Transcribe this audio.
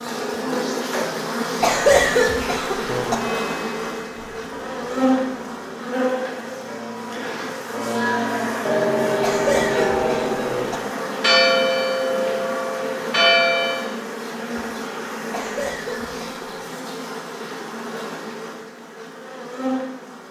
(no speech)